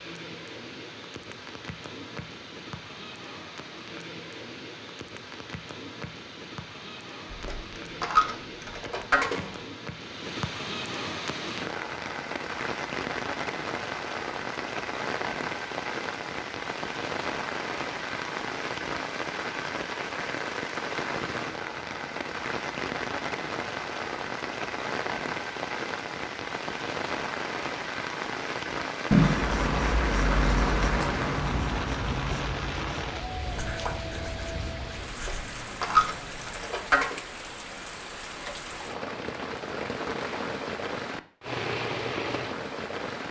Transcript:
(no speech)